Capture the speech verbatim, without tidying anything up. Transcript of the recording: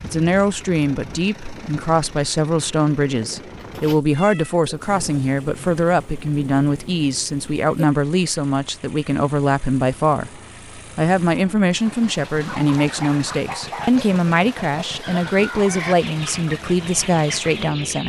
It's a narrow stream, but deep and crossed by several stone bridges. It will be hard to force a crossing here, but further up it can be done with ease since we outnumber Lee so much that we can overlap him by far. I have my information from Shepard, and he makes no mistakes. Then came a mighty crash, and a great blaze of lightning seemed to cleave the sky straight down the center.